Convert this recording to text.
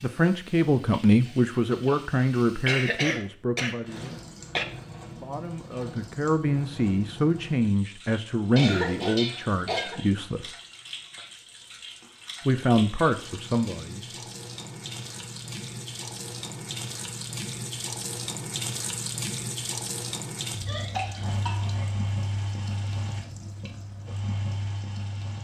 The French cable company, which was at work trying to repair the cables broken by the bottom of the Caribbean Sea, so changed as to render the old charts useless. We found parts of some bodies.